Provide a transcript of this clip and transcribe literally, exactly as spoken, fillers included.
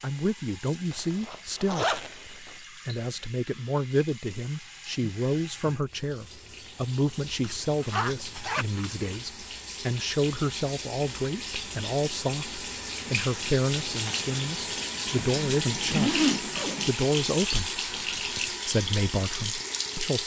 I'm with you, don't you see? Still." And as to make it more vivid to him, she rose from her chair, a movement she seldom risked in these days, and showed herself all draped and all soft in her fairness and slimness. "The door isn't shut, the door's open," said May Bartram.